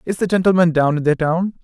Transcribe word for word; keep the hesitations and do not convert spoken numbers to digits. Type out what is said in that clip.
Is the gentleman down in their town?